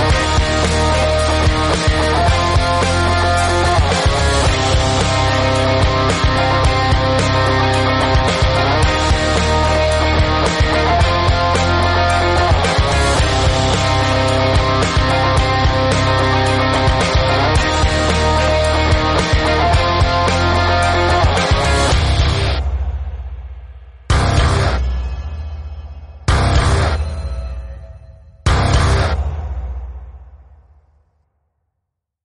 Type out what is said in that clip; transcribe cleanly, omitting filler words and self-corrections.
(no speech)